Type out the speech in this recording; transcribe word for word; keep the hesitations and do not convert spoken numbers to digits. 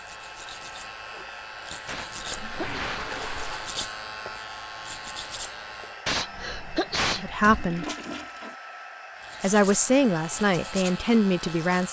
What happened? As I was saying last night, they intend me to be ransomed.